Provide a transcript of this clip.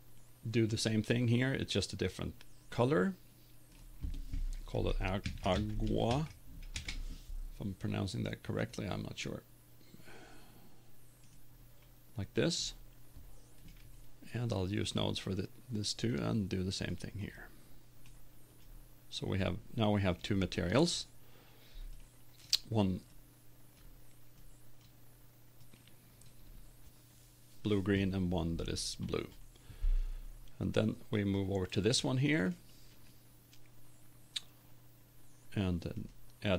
do the same thing here. It's just a different color. Call it agua. If I'm pronouncing that correctly, I'm not sure. Like this. And I'll use nodes for this too and do the same thing here. So now we have two materials. One blue-green and one that is blue. And then we move over to this one here and then add